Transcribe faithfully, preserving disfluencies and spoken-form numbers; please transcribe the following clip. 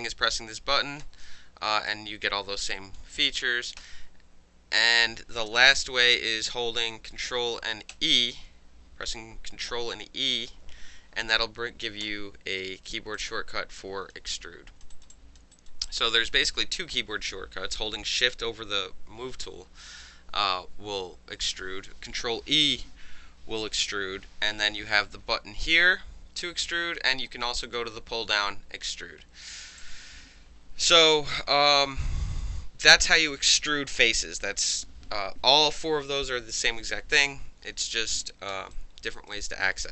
is pressing this button, uh, and you get all those same features. And the last way is holding Control and E, pressing Control and E, and that'll bring, give you a keyboard shortcut for extrude. So there's basically two keyboard shortcuts. Holding Shift over the Move tool uh, will extrude. Control E will extrude, and then you have the button here to extrude, and you can also go to the pull down extrude. So um, that's how you extrude faces. That's uh, all four of those are the same exact thing. It's just uh, different ways to access.